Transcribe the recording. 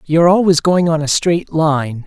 You're always going on a straight line.